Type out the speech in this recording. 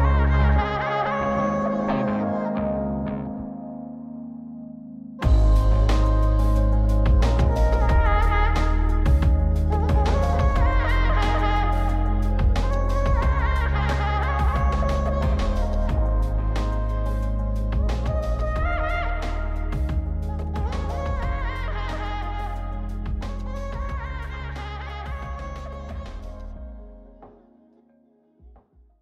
(no speech)